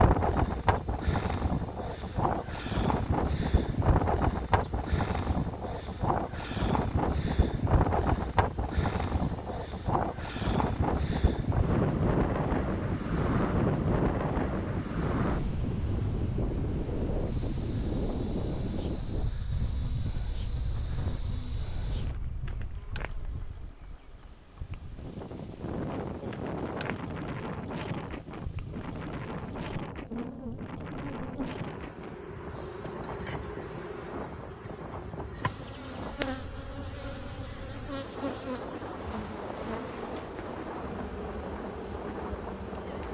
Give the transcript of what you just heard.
(no speech)